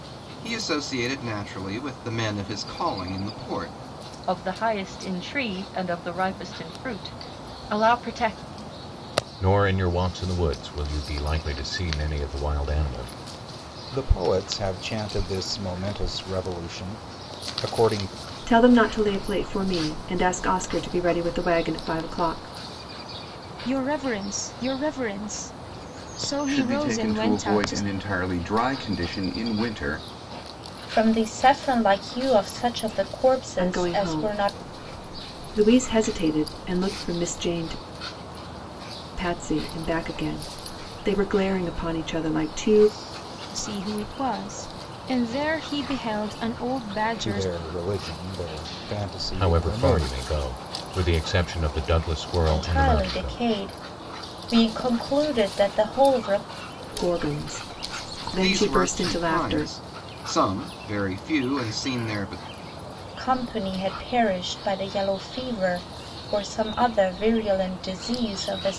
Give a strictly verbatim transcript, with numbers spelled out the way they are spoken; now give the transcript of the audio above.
He associated naturally with the men of his calling in the port. Of the highest in tree and of the ripest in fruit. Allow protect. Nor in your walks in the woods will you be likely to see many of the wild animals. The poets have chanted this momentous revolution according. Tell them not to lay a plate for me, and ask Oscar to be ready with the wagon at five o'clock. Your Reverence, your Reverence. So he rose and went out to avoid an entirely dry condition in winter. From the saffron-like hue of such of the corpses as home. Were not. Louise hesitated and looked from Miss Jane to Patsy and back again. They were glaring upon each other like two. See who it was, and there he beheld an old badger. Their religion, their fantasy. However far you may go, with the exception of the Douglas squirrel entirely and the decayed, we concluded that the whole of Gorgons. Then These she burst into laughter. Times. Some, very few, and seen there but company had perished by the yellow fever or some other virulent disease of the